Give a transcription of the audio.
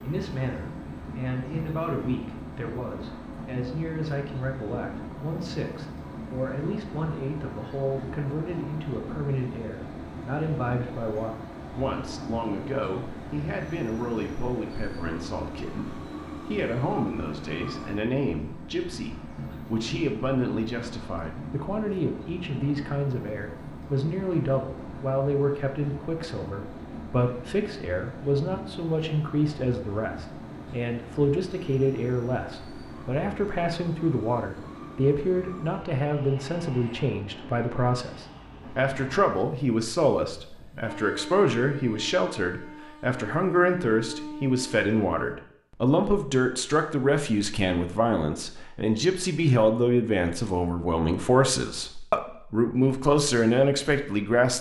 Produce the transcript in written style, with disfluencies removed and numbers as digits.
in this manner, and in about a week there was, as near as I can recollect, 1/6, or at least 1/8 of the whole converted into a permanent air, not imbibed by water. Once, long ago, he had been a roly-poly pepper and salt kitten. He had a home in those days and a name, Gypsy, which he abundantly justified. The quantity of each of these kinds of air was nearly doubled while they were kept in quicksilver, but fixed air was not so much increased as the rest, and phlogisticated air less, but after passing through the water, they appeared not to have been sensibly changed by the process. After trouble, he was solaced. After exposure, he was sheltered. After hunger and thirst, he was fed and watered. A lump of dirt struck the refuse can with violence, and Gypsy beheld the advance of overwhelming forces. Root moved closer and unexpectedly grasped